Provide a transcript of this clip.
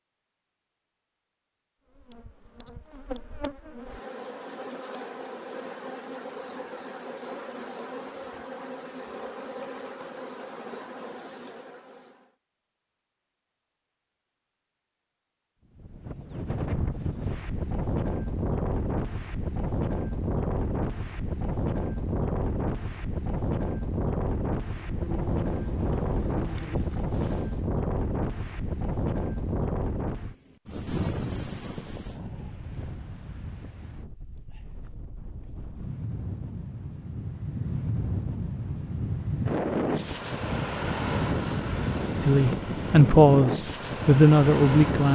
and paused with another oblique glance